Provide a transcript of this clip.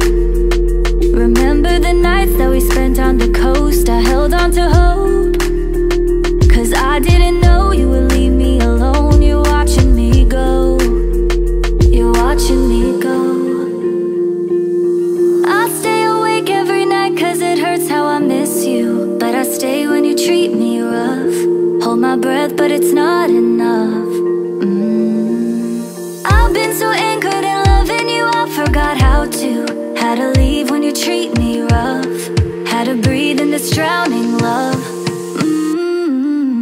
Remember the nights that we spent on the coast. I held on to hope, 'cause I didn't know you would leave me alone. You're watching me go, you're watching me go. I stay awake every night 'cause it hurts how I miss you, but I stay when you treat me rough. Hold my breath, but it's not enough. I've been so anchored in loving you, I forgot how to. Had to leave when you treat me rough. Had to breathe in this drowning love.